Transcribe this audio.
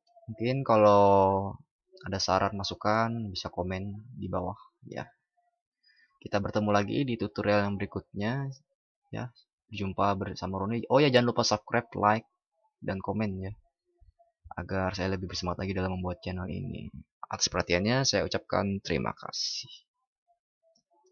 Mungkin kalau ada saran masukan bisa komen di bawah ya. Kita bertemu lagi di tutorial yang berikutnya ya. Jumpa bersama Roni. Oh ya, jangan lupa subscribe, like, dan komen ya, agar saya lebih bersemangat lagi dalam membuat channel ini. Atas perhatiannya saya ucapkan terima kasih.